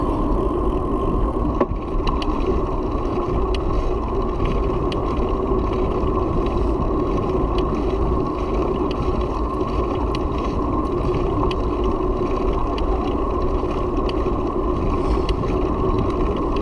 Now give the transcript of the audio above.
(no speech)